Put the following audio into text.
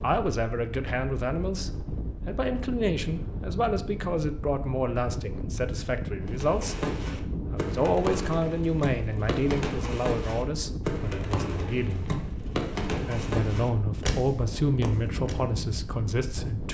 I was ever a good hand with animals, and by inclination, as well as because it brought more lasting and satisfactory results, I was always kind and humane in my dealings with the lower orders when I wasn't revealing, as let alone of all Barsoomian metropolises consists in